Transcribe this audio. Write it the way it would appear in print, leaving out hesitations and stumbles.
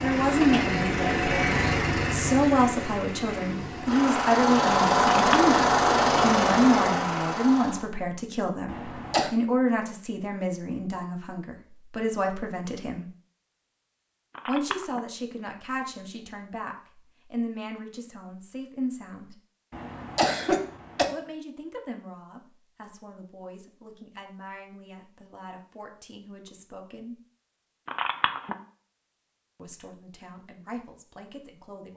There wasn't anything there for her. So well supplied with children, he was utterly unable to contain them, and one morning more than once prepared to kill them, in order not to see their misery in dying of hunger. But his wife prevented him. When she saw that she could not catch him, she turned back, and the man reached his home safe and sound. "What made you think of them, Rob?" asked one of the boys, looking admiringly at the lad of 14 who had just spoken. "Was stored in the town, and rifles, blankets, and clothing